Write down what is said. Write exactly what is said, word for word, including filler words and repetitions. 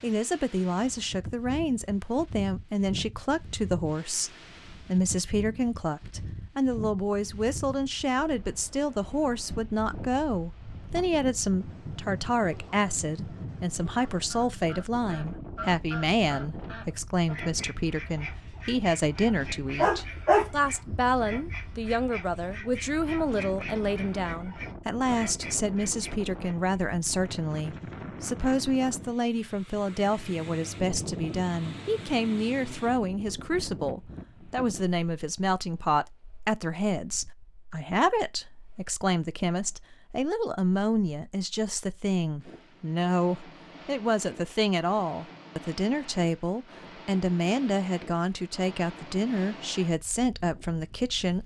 Elizabeth Eliza shook the reins and pulled them, and then she clucked to the horse. And Missus Peterkin clucked, and the little boys whistled and shouted, but still the horse would not go. Then he added some tartaric acid and some hypersulfate of lime. "Happy man!" exclaimed Mister Peterkin. "He has a dinner to eat." Last Balin, the younger brother, withdrew him a little and laid him down. "At last," said Missus Peterkin rather uncertainly, "suppose we ask the lady from Philadelphia what is best to be done." He came near throwing his crucible, that was the name of his melting pot, at their heads. "I have it!" exclaimed the chemist. "A little ammonia is just the thing." No, it wasn't the thing at all. At the dinner table, and Amanda had gone to take out the dinner she had sent up from the kitchen